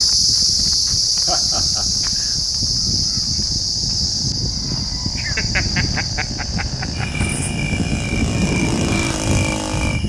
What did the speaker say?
(no speech)